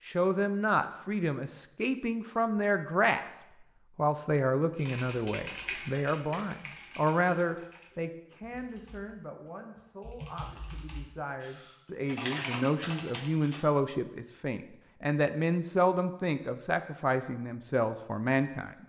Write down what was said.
Show them not freedom escaping from their grasp, whilst they are looking another way. They are blind. Or rather, they can discern but one sole object to be desired. The ages, the notions of human fellowship is faint, and that men seldom think of sacrificing themselves for mankind.